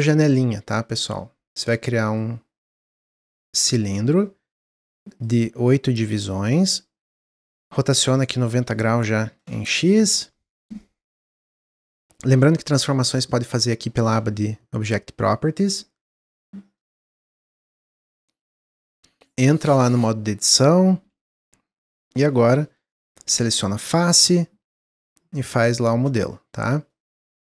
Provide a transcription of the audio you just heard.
janelinha, tá, pessoal? Você vai criar um cilindro de 8 divisões, rotaciona aqui 90 graus já em X. Lembrando que transformações pode fazer aqui pela aba de Object Properties. Entra lá no modo de edição. E agora seleciona face e faz lá o modelo, tá?